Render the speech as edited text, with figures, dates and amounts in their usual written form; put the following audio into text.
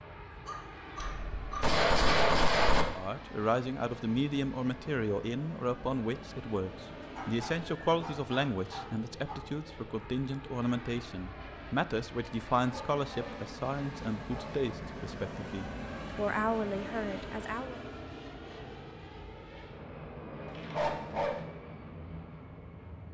Art arising out of the medium or material in or upon which it works. The essential qualities of language and its aptitudes for contingent ornamentation, matters which define scholarship as science and good taste, respectively. Or hourly heard as hourly.